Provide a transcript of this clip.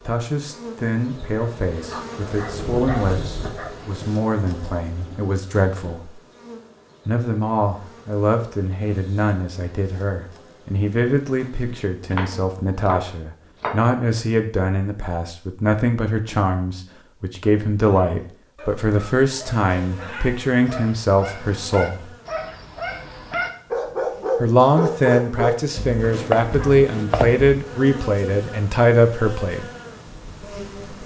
Tasha's thin, pale face, with its swollen lips, was more than plain. It was dreadful. And of them all, I loved and hated none as I did her. And he vividly pictured to himself Natasha, not as he had done in the past, with nothing but her charms, which gave him delight, but for the first time picturing to himself her soul. Her long, thin, practiced fingers rapidly unplaited, replaited, and tied up her plait.